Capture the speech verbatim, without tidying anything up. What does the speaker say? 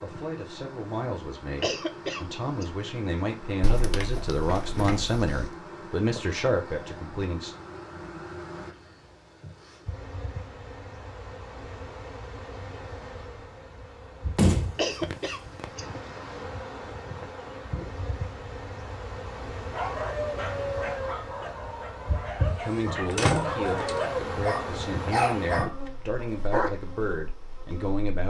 A flight of several miles was made, and Tom was wishing they might pay another visit to the Roxmont Seminary, but Mister Sharp, after completing coming to a level keel, the craft was sent here and there, darting about like a bird, and going about